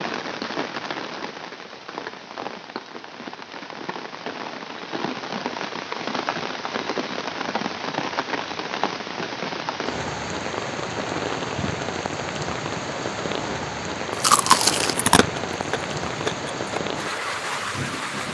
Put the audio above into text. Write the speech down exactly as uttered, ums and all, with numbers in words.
(no speech)